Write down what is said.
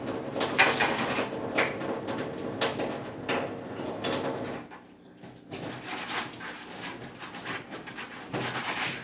(no speech)